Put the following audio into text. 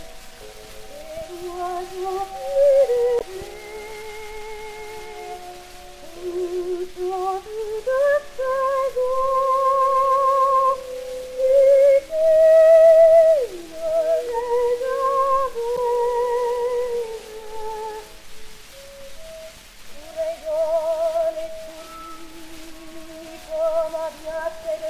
(no speech)